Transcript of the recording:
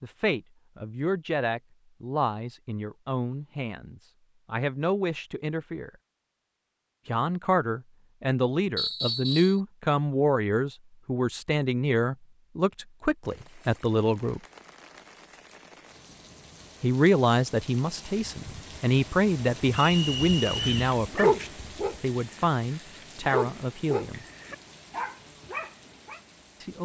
The fate of your Jeddak lies in your own hands. I have no wish to interfere. John Carter and the leader of the new-come warriors, who were standing near, looked quickly at the little group. He realized that he must hasten, and he prayed that behind the window he now approached, they would find Tara of Helium.